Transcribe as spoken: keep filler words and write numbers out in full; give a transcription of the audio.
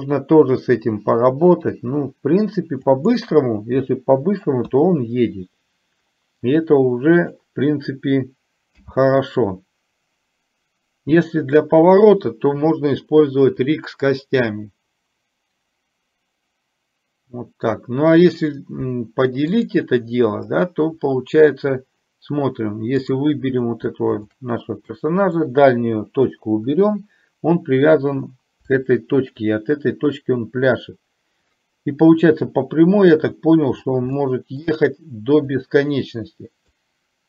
Можно тоже с этим поработать. Ну, в принципе, по-быстрому, если по-быстрому, то он едет. И это уже, в принципе, хорошо. Если для поворота, то можно использовать риг с костями. Вот так. Ну, а если поделить это дело, да, то получается, смотрим, если выберем вот этого нашего персонажа, дальнюю точку уберем, он привязан к этой точке, и от этой точки он пляшет. И получается, по прямой, я так понял, что он может ехать до бесконечности.